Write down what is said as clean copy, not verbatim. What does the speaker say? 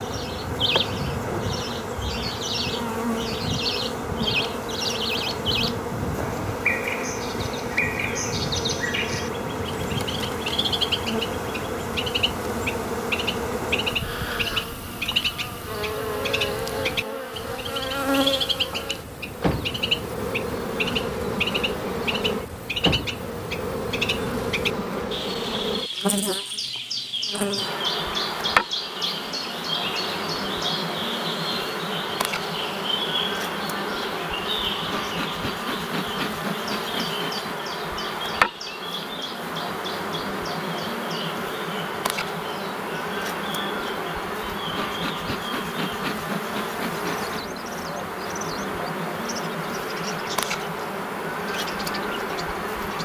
(no speech)